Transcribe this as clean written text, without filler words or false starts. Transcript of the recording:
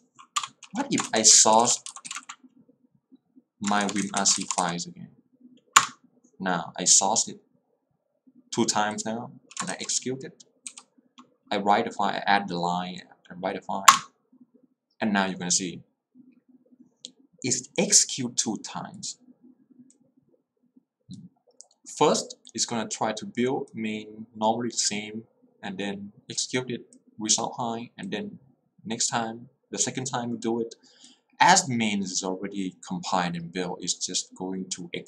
What if I source my WinRC files again? Now I source it 2 times now, and I execute it. I write the file, I add the line, and write the file. And now you're gonna see it's execute 2 times. First, it's gonna try to build main normally the same, and then execute it, result high, and then next time, the second time we do it, as main is already compiled and built, it's just going to